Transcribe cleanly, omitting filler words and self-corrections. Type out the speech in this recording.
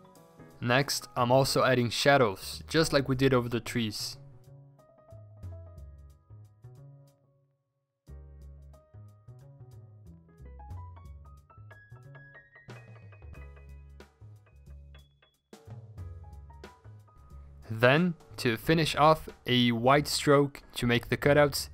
Next, I'm also adding shadows, just like we did over the trees. Then, to finish off, a white stroke to make the cutouts